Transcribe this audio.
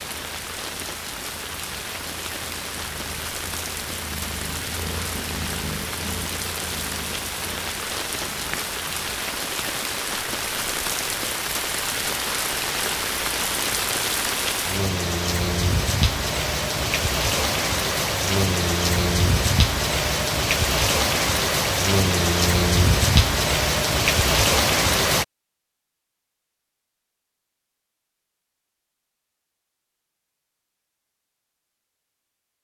(no speech)